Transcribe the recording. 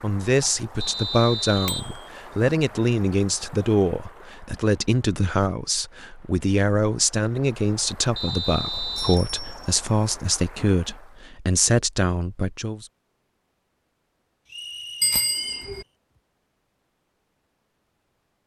On this he put the bow down, letting it lean against the door that led into the house, with the arrow standing against the top of the bow, caught as fast as they could, and sat down by Jove's.